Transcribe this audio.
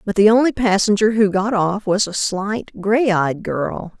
but the only passenger who got off was a slight, gray-eyed girl.